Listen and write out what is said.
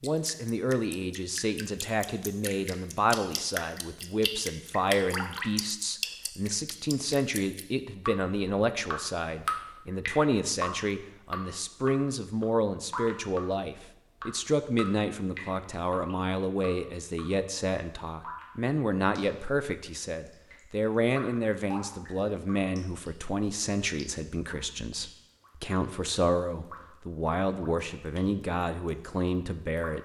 Once in the early ages, Satan's attack had been made on the bodily side with whips and fire and beasts. In the 16th century, it had been on the intellectual side. In the 20th century, on the springs of moral and spiritual life. It struck midnight from the clock tower a mile away as they yet sat and talked. Men were not yet perfect, he said. There ran in their veins the blood of men who for 20 centuries had been Christians. Count for sorrow the wild worship of any god who had claimed to bear it.